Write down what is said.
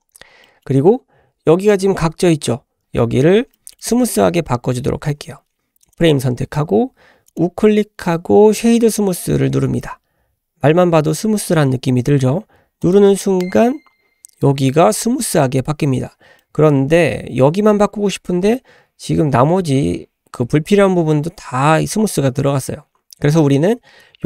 그리고 여기가 지금 각져 있죠. 여기를 스무스하게 바꿔주도록 할게요. 프레임 선택하고 우클릭하고 쉐이드 스무스를 누릅니다. 말만 봐도 스무스란 느낌이 들죠. 누르는 순간 여기가 스무스하게 바뀝니다. 그런데 여기만 바꾸고 싶은데 지금 나머지 그 불필요한 부분도 다 스무스가 들어갔어요. 그래서 우리는